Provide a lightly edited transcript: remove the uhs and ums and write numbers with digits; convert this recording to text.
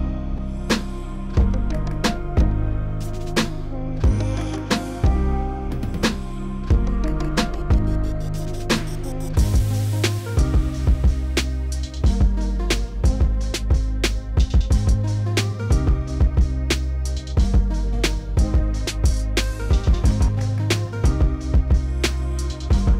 (no speech)